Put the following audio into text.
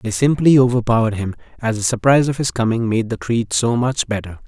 They simply overpowered him, as the surprise of his coming made the treat so much better.